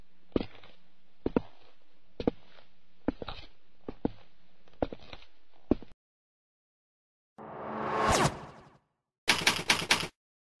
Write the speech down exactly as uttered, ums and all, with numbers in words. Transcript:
(no speech)